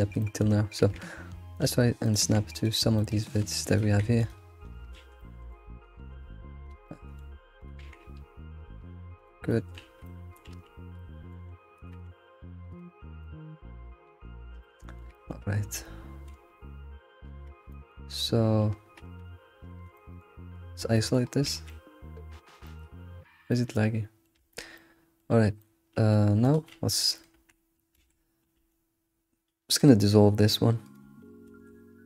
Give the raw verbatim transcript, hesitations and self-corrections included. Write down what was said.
Stepping till now, so let's try and snap to some of these vids that we have here. Good. Alright. So let's isolate this. Is it laggy? Alright, uh, now let's just gonna dissolve this one.